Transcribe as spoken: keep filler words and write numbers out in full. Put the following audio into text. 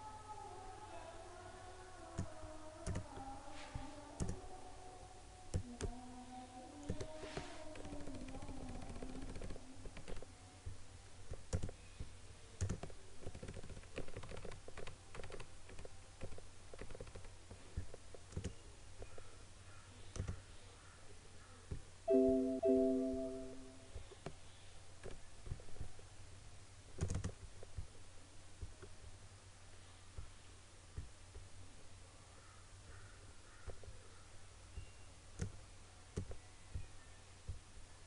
(no speech)